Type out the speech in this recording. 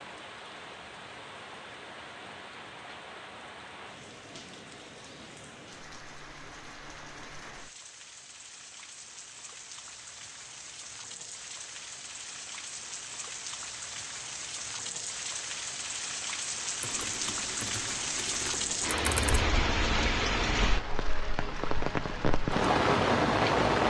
(no speech)